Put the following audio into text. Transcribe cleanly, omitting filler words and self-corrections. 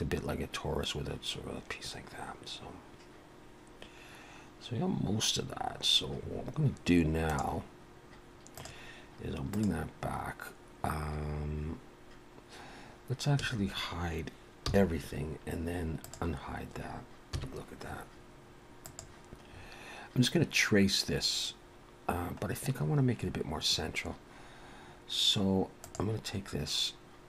a bit like a torus with it, sort of a piece like that. So we got most of that. So what I'm going to do now is I'll bring that back. Let's actually hide everything and then unhide that. Look at that. I'm just going to trace this, but I think I want to make it a bit more central. So I'm going to take this